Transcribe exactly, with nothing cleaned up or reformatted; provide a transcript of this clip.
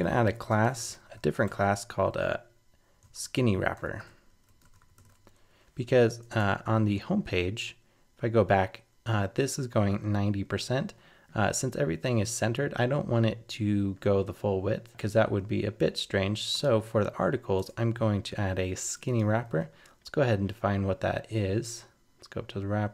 I'm going to add a class, a different class called a skinny wrapper. Because uh, on the home page, if I go back, uh, this is going ninety percent. Uh, since everything is centered, I don't want it to go the full width because that would be a bit strange. So for the articles, I'm going to add a skinny wrapper. Let's go ahead and define what that is. Let's go up to the wrapper.